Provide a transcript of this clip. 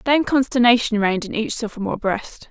Then consternation reigned in each sophomore breast.